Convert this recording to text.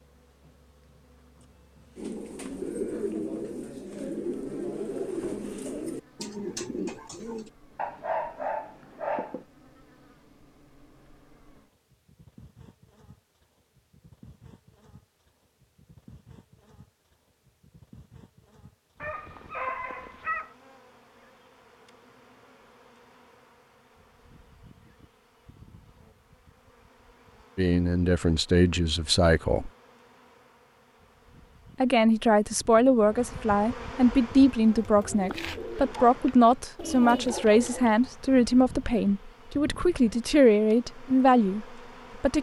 Being in different stages of cycle. Again he tried to spoil the work as a fly and bit deeply into Brock's neck, but Brock would not so much as raise his hand to rid him of the pain. It would quickly deteriorate in value, but the